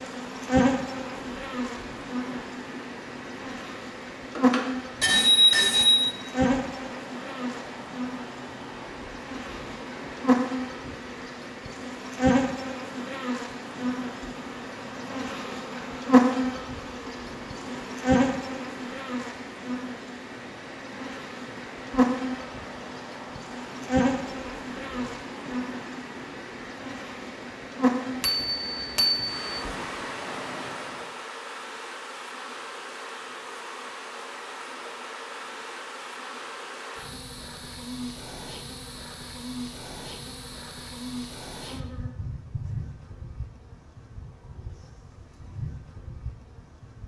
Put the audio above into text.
(no speech)